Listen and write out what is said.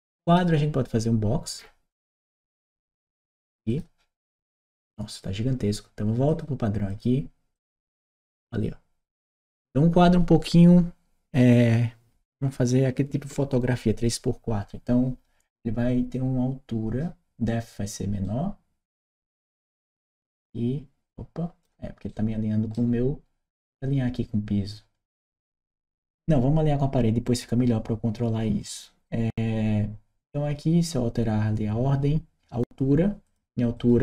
Quadro a gente pode fazer um box. Aqui. Nossa, tá gigantesco. Então eu volto pro padrão aqui. Ali, ó. Então um quadro um pouquinho... vamos fazer aquele tipo de fotografia, 3x4. Então ele vai ter uma altura. Depth vai ser menor. E... Opa. Porque ele tá me alinhando com o meu... Vou alinhar aqui com o piso. Não, vamos alinhar com a parede. Depois fica melhor para eu controlar isso. Então aqui, se eu alterar ali a ordem, a altura... Minha altura